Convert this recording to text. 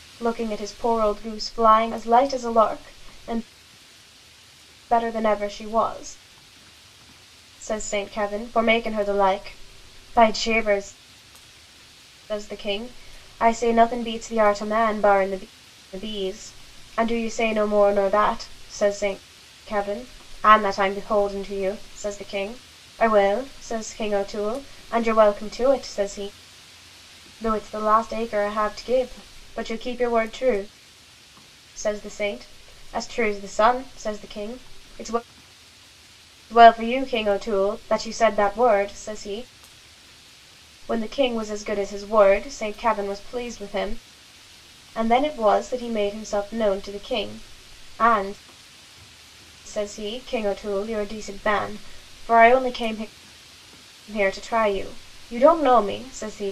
looking at his poor old goose flying as light as a lark, and better than ever she was. Says St. Kevin, for making her the like. By Jabers, says the king, I say nothing beats the art of man, barring the bees. And do you say no more nor that? Says St. Kevin. And that I'm beholden to you, says the king. I will, says King O'Toole, and you're welcome to it, says he. Though it's the last acre I have to give, but you'll keep your word true, says the saint. As true as the sun, says the king. It's well for you, King O'Toole, that you said that word, says he. When the king was as good as his word, St. Kevin was pleased with him, and then it was that he made himself known to the king. And, says he, King O'Toole, you're a decent man, for I only came here to try you. You don't know me, says he,